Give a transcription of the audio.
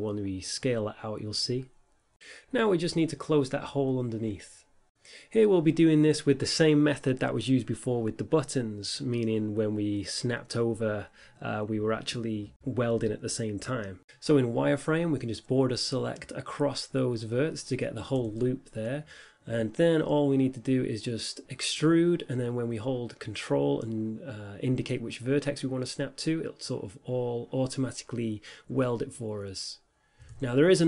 When we scale that out, you'll see. Now we just need to close that hole underneath. Here we'll be doing this with the same method that was used before with the buttons, meaning when we snapped over we were actually welding at the same time. So in wireframe we can just border select across those verts to get the whole loop there, and then all we need to do is just extrude, and then when we hold Control and indicate which vertex we want to snap to, it'll sort of all automatically weld it for us. Now there is